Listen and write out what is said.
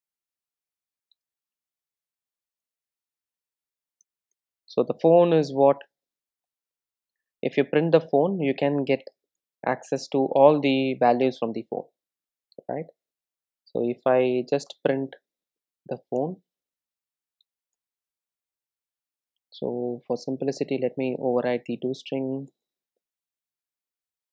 So the phone is what, if you print the phone, you can get access to all the values from the phone, right? So if I just print the phone, so for simplicity, let me override the toString.